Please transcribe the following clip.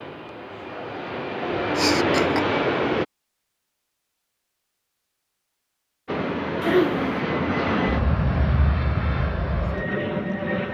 (no speech)